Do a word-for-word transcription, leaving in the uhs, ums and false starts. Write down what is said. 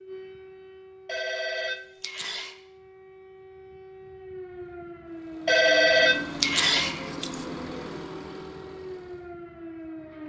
(no speech)